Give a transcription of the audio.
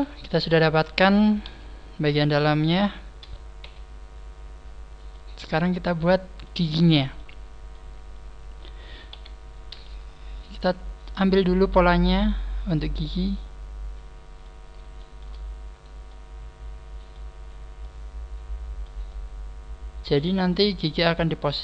kita sudah dapatkan bagian dalamnya. Sekarang kita buat giginya. Kita ambil dulu polanya untuk gigi. Jadi nanti gigi akan diposisikan